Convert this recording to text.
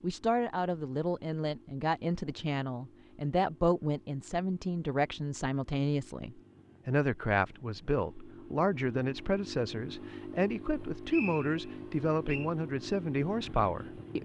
We started out of the little inlet and got into the channel, and that boat went in 17 directions simultaneously. Another craft was built, larger than its predecessors, and equipped with 2 motors developing 170 horsepower.